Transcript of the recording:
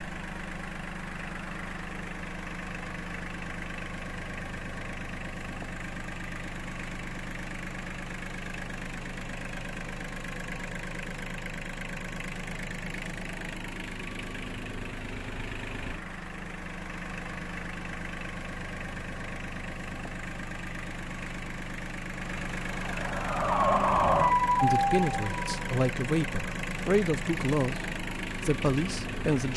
And it penetrates like a vapor. Radar too close. The police and the